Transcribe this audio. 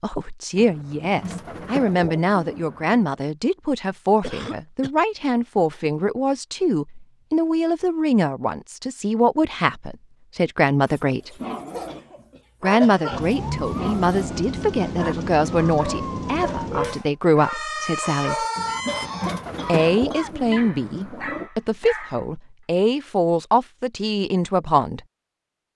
Oh, dear, yes. I remember now that your grandmother did put her forefinger, the right-hand forefinger it was too, in the wheel of the wringer once to see what would happen, said Grandmother Great. Grandmother Great told me mothers did forget their little girls were naughty ever after they grew up, said Sally. A is playing B. At the 5th hole, A falls off the tee into a pond.